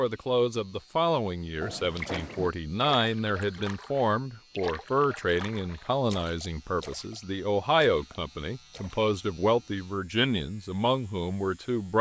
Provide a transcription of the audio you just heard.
Before the close of the following year, 1749, there had been formed, for fur trading and colonizing purposes, the Ohio Company, composed of wealthy Virginians, among whom were two